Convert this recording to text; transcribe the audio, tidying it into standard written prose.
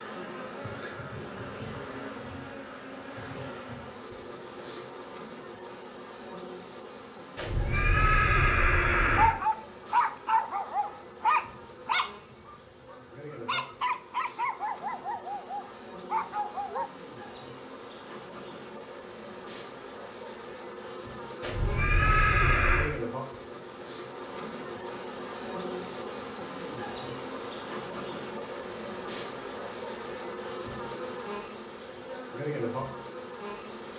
Gotta get a box.